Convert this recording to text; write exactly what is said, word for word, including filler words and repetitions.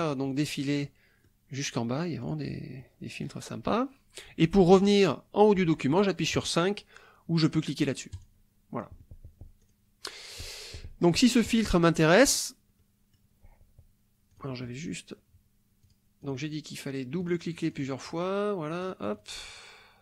donc défiler jusqu'en bas, il y a vraiment des, des filtres sympas. Et pour revenir en haut du document, j'appuie sur cinq, où je peux cliquer là-dessus. Voilà. Donc si ce filtre m'intéresse, alors j'avais juste... Donc j'ai dit qu'il fallait double-cliquer plusieurs fois, voilà, hop.